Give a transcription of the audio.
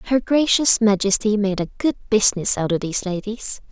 Her Gracious Majesty made a good business out of these ladies.